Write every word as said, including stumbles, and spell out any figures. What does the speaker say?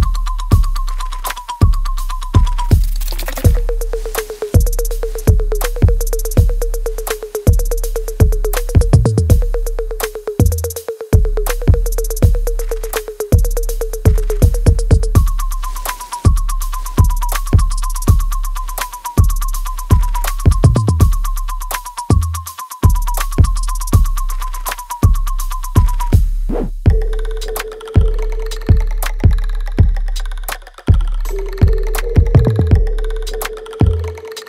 (no speech)